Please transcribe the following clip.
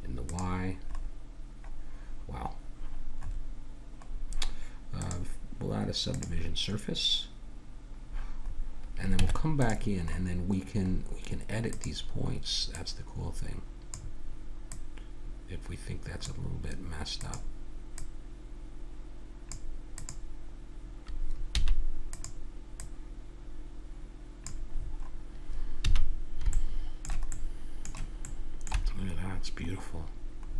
in the y. Wow. We'll add a subdivision surface, and then we'll come back in, and then we can edit these points. That's the cool thing. If we think that's a little bit messed up. Look at that, it's beautiful.